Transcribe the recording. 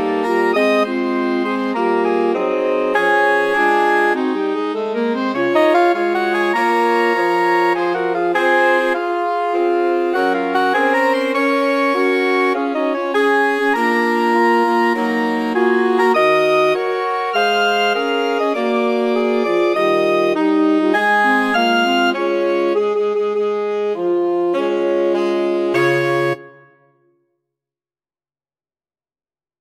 (no speech)